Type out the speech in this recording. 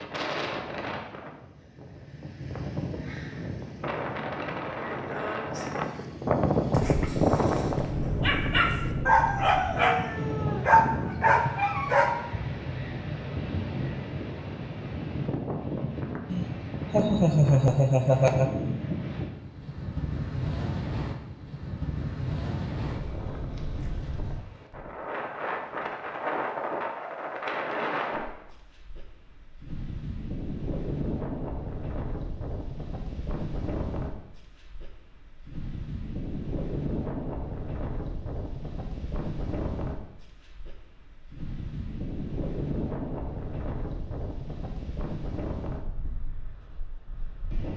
(no speech)